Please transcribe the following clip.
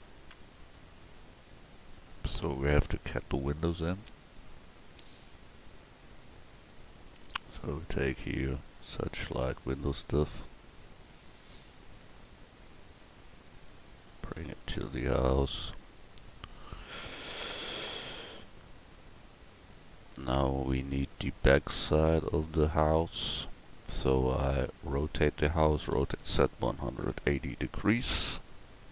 So we have to cut the windows in. So we take here such light window stuff, bring it to the house. Now we need the back side of the house. So I rotate the house, rotate set 180 degrees.